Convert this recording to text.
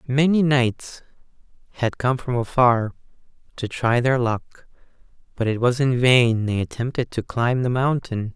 Many knights had come from afar to try their luck, but it was in vain they attempted to climb the mountain.